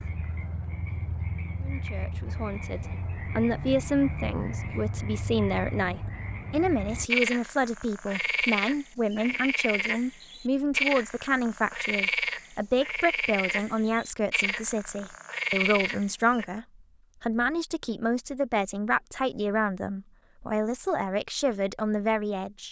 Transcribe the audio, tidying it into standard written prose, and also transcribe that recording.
One church was haunted, and that fearsome things were to be seen there at night. In a minute he was in a flood of people, men, women, and children, moving towards the canning factory, a big brick building on the outskirts of the city. They were older and stronger, had managed to keep most of the bedding wrapped tightly around them, while little Eric shivered on the very edge.